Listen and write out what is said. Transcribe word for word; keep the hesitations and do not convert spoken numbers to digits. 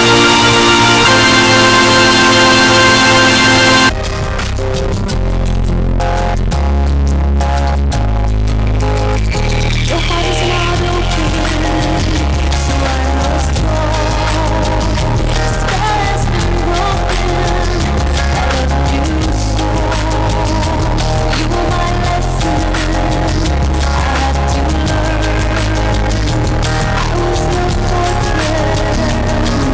(no speech)